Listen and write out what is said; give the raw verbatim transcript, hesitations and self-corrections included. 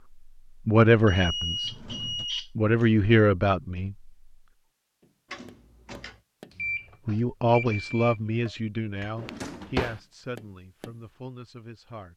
whatever happens, whatever you hear about me, will you always love me as you do now? He asked suddenly from the fullness of his heart.